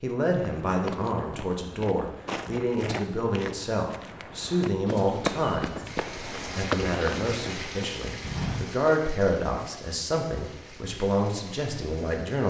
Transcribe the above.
He led him by the arm towards a door leading into the building itself, soothing him all the time. At the matter most superficially, the guard paradoxed as something which belonged to jesting in light journalism.